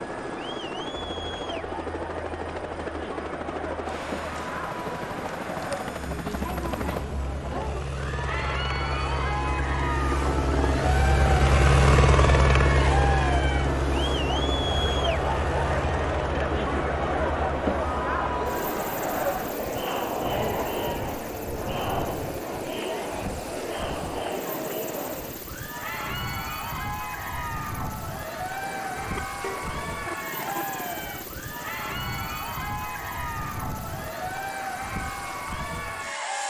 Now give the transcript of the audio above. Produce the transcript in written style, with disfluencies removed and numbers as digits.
(no speech)